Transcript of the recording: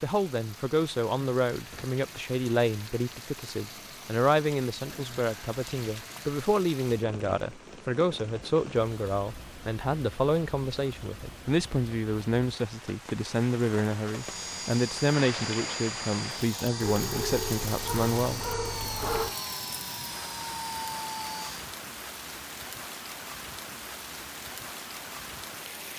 Behold then Fragoso on the road, coming up the shady lane beneath the ficuses, and arriving in the central square of Tabatinga. But before leaving the jangada, Fragoso had sought Joam Garral, and had the following conversation with him. From this point of view there was no necessity to descend the river in a hurry, and the determination to which he had come pleased everyone, excepting perhaps Manuel.